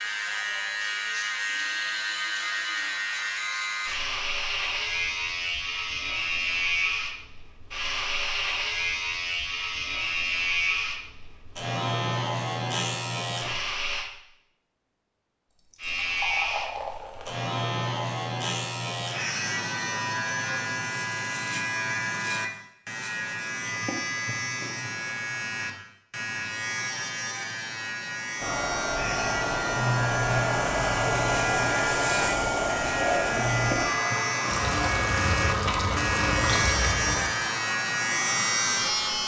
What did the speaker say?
(no speech)